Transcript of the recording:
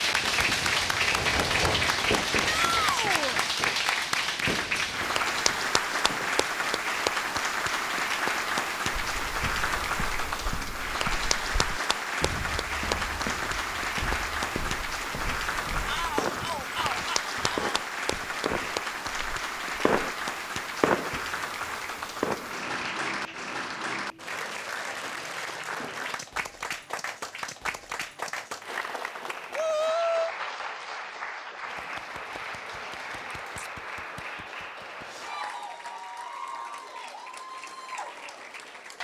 (no speech)